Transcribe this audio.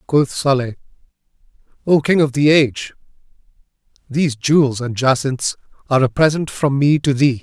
Quoth Saleh, O King of the Age, these jewels and jacinths are a present from me to thee.